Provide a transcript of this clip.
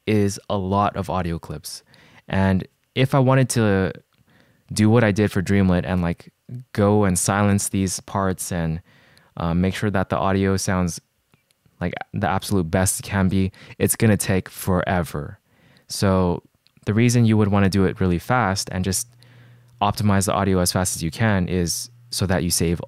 is a lot of audio clips. And if I wanted to do what I did for Dreamlet and like go and silence these parts and make sure that the audio sounds like the absolute best it can be, it's going to take forever. So the reason you would want to do it really fast and just optimize the audio as fast as you can is so that you save